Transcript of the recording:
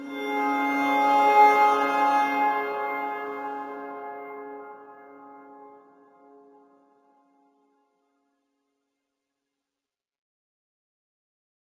(no speech)